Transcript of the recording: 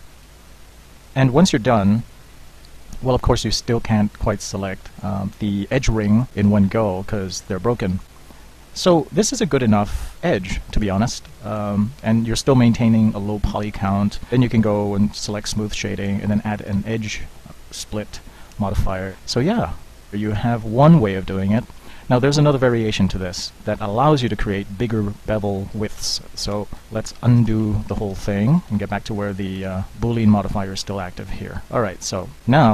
And once you're done, well, of course you still can't quite select the edge ring in one go because they're broken. So this is a good enough edge, to be honest, and you're still maintaining a low poly count. Then you can go and select smooth shading and then add an edge split modifier. So yeah, you have one way of doing it. Now there's another variation to this that allows you to create bigger bevel widths. So let's undo the whole thing and get back to where the Boolean modifier is still active here. Alright, so now